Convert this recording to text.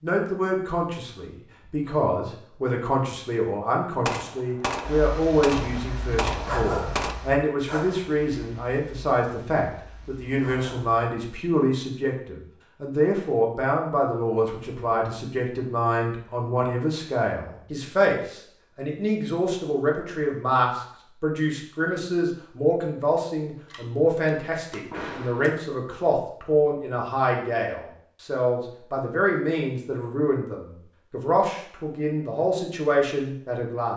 Note the word consciously, because, whether consciously or unconsciously, we are always using first law, and it was for this reason I emphasized the fact that the Universal Mind is purely subjective, and therefore bound by the laws which apply to subjective mind on whatever scale. His face, an inexhaustible repertory of masks, produced grimaces more convulsing and more fantastic than the rents of a cloth torn in a high gale by the very means that have ruined them. Gavroche took in the whole situation at a glance.